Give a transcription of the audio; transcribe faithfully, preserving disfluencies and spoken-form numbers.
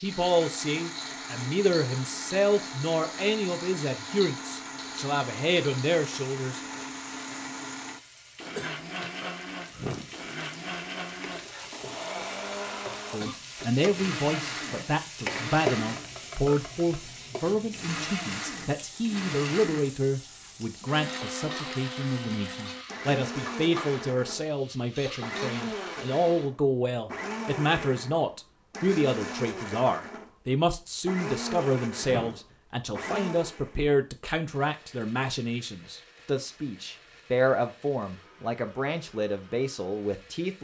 People say, and neither himself nor any of his adherents shall have a head on their shoulders. And every voice but that of Badenoch poured forth fervent entreaties that he, the liberator, would grant the supplication of the nation. Let us be faithful to ourselves, my veteran friend, and all will go well. It matters not who the other traitors are. They must soon discover themselves, and shall find us prepared to counteract their machinations. The speech, bare of form, like a branchlet of basil, with teeth